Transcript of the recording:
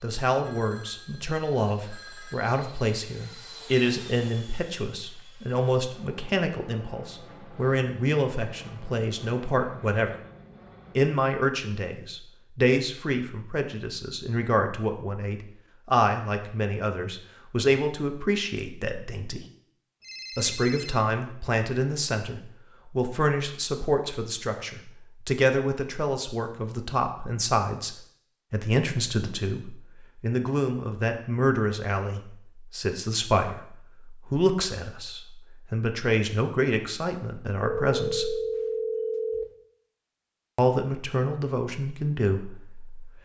Those hallowed words, maternal love, were out of place here. It is an impetuous, an almost mechanical impulse, wherein real affection plays no part whatever. In my urchin days, days free from prejudices in regard to what one ate, I, like many others, was able to appreciate that dainty. A sprig of thyme, planted in the center, will furnish supports for the structure, together with the trellis work of the top and sides. At the entrance to the tube, in the gloom of that murderous alley, sits the spider, who looks at us and betrays no great excitement at our presence. All that maternal devotion can do.